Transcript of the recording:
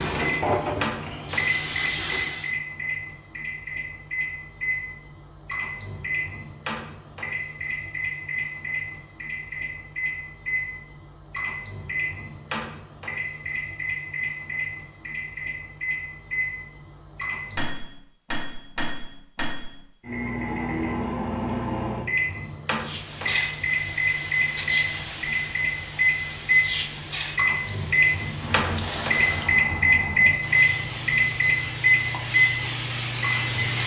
(no speech)